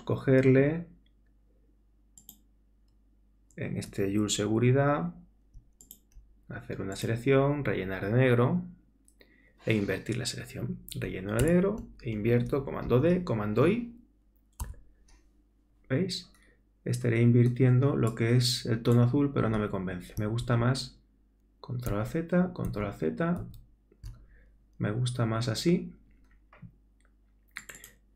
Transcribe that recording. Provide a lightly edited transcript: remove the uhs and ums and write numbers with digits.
cogerle en este Joule Seguridad, hacer una selección, rellenar de negro e invertir la selección. Relleno de negro e invierto, comando D, comando I. ¿Veis? Estaré invirtiendo lo que es el tono azul, pero no me convence. Me gusta más control Z, control Z. Me gusta más así.